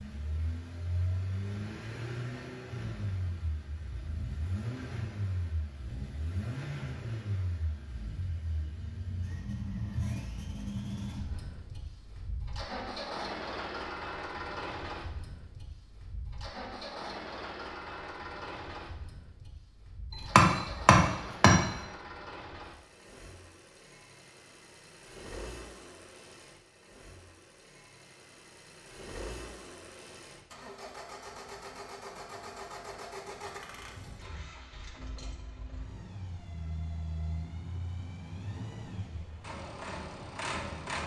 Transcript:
(no speech)